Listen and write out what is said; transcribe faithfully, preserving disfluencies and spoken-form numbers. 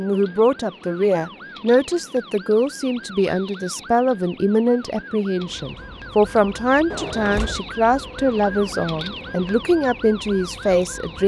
who brought up the rear, noticed that the girl seemed to be under the spell of an imminent apprehension, for from time to time she clasped her lover's arm, and looking up into his face, addressed